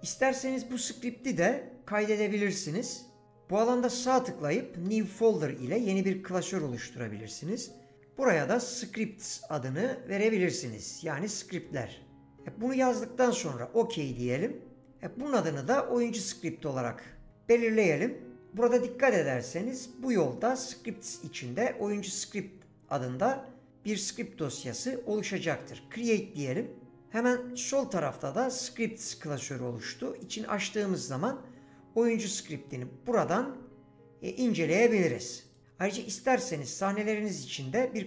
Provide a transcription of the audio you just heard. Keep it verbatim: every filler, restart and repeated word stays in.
İsterseniz bu skripti de kaydedebilirsiniz. Bu alanda sağ tıklayıp New Folder ile yeni bir klasör oluşturabilirsiniz. Buraya da Scripts adını verebilirsiniz. Yani skriptler. Bunu yazdıktan sonra OK diyelim. Bunun adını da oyuncu script olarak belirleyelim. Burada dikkat ederseniz bu yolda Scripts içinde oyuncu script adında bir script dosyası oluşacaktır. Create diyelim. Hemen sol tarafta da Scripts klasörü oluştu. İçini açtığımız zaman oyuncu scriptini buradan e, inceleyebiliriz. Ayrıca isterseniz sahneleriniz içinde bir